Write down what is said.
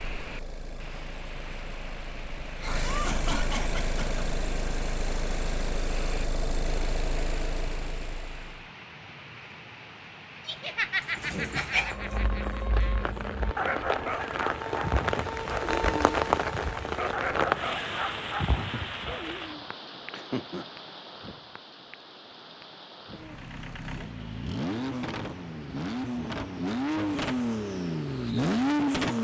(no speech)